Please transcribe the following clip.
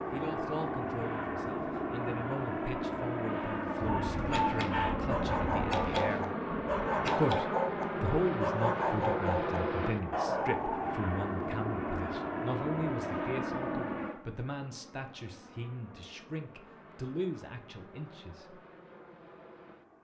He lost all control of himself, and in a moment pitched forward upon the floor, splattering and clutching at the empty air. Of course, the hole was not photographed in a continuous strip from one camera position. Not only was the face altered, but the man's stature seemed to shrink, to lose actual inches.